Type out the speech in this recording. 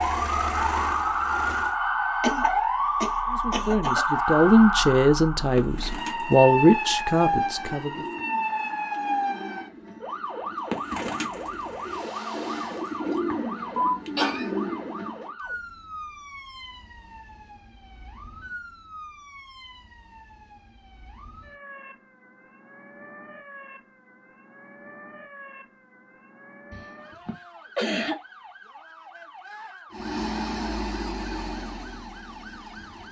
Rooms were furnished with golden chairs and tables, while rich carpets covered the floor.